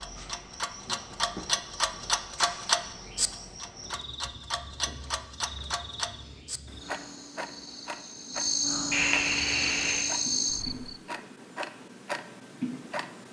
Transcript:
(no speech)